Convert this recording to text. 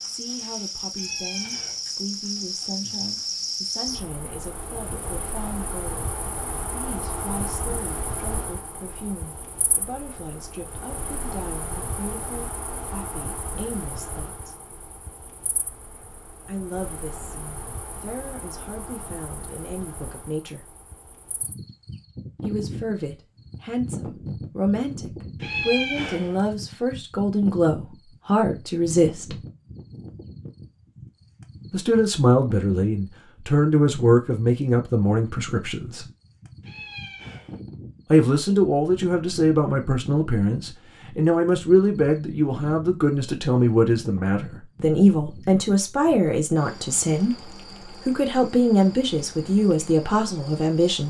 See how the poppy bends, sleepy with sunshine? The sunshine is a club of profound bird. Bees fly slowly, drunk with perfume. The butterflies drift up and down with beautiful, happy, aimless thoughts. I love this scene. Fairer is hardly found in any book of nature. He was fervid, handsome, romantic, brilliant in love's first golden glow, hard to resist. The student smiled bitterly and turned to his work of making up the morning prescriptions. I have listened to all that you have to say about my personal appearance, and now I must really beg that you will have the goodness to tell me what is the matter. Than evil, and to aspire is not to sin. Who could help being ambitious with you as the apostle of ambition?